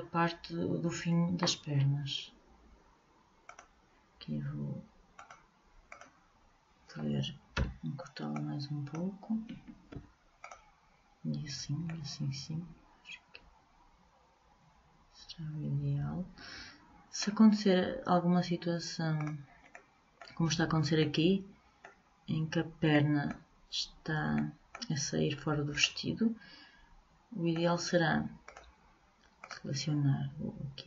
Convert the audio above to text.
parte do fim das pernas. Aqui vou poder encurtá-la mais um pouco. E assim sim. Acho que será o ideal. Se acontecer alguma situação, como está a acontecer aqui, em que a perna está a sair fora do vestido, o ideal será selecionar aqui